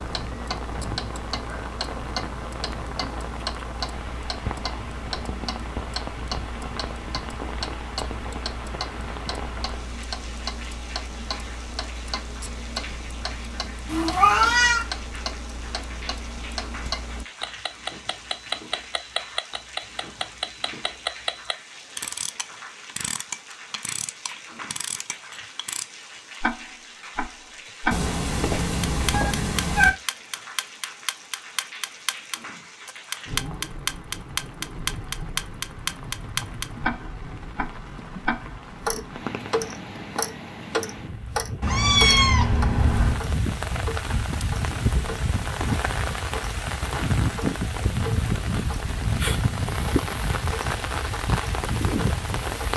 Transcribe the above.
(no speech)